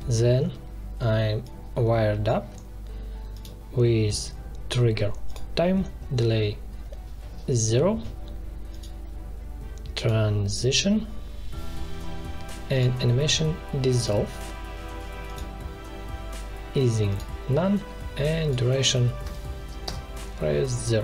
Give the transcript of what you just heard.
Then I'm wired up with trigger time delay 0, transition and animation dissolve, easing none, and duration press 0.